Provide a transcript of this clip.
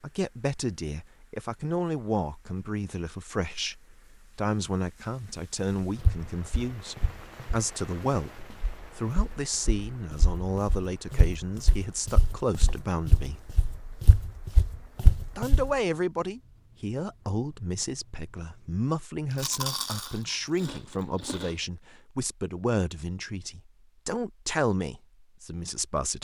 "I get better, dear, if I can only walk and breathe a little fresh. Times when I can't, I turn weak and confused." As to the whelp, throughout this scene, as on all other late occasions, he had stuck close to Bounderby. "Stand away, everybody!" Here old Mrs. Pegler, muffling herself up and shrinking from observation, whispered a word of entreaty. "Don't tell me," said Mrs. Sparsit